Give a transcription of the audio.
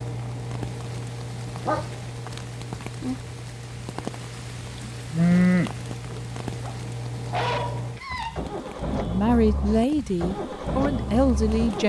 Married lady or an elderly gentleman?